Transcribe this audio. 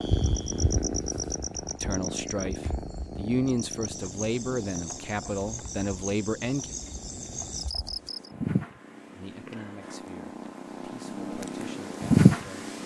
eternal strife. The unions first of labor, then of capital, then of labor and in the economic sphere, peaceful partition of capital